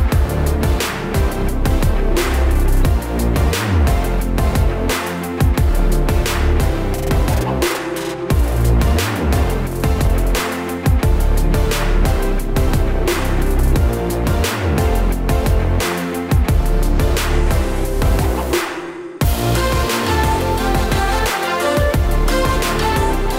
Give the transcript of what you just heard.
(no speech)